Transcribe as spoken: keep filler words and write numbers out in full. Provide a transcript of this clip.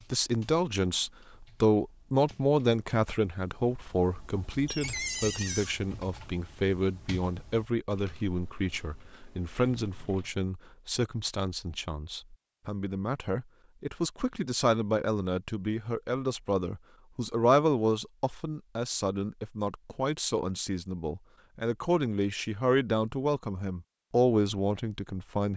This indulgence, though not more than Catherine had hoped for, completed her conviction of being favoured beyond every other human creature in friends and fortune, circumstance and chance. Come be the matter, it was quickly decided by Eleanor to be her eldest brother, whose arrival was often as sudden, if not quite so unseasonable, and accordingly she hurried down to welcome him, always wanting to confine